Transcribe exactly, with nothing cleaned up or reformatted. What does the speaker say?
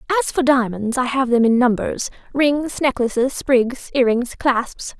As for diamonds, I have them in numbers. Rings, necklaces, sprigs, earrings, clasps.